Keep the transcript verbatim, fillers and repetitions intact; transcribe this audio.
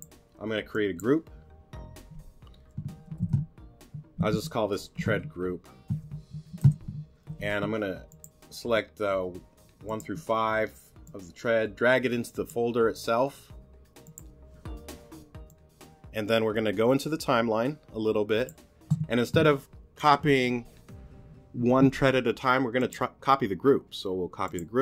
I'm going to create a group. I'll just call this tread group. And I'm going to select uh, one through five of the tread, drag it into the folder itself. And then we're going to go into the timeline a little bit. And instead of copying one tread at a time, we're going to copy the group. So we'll copy the group.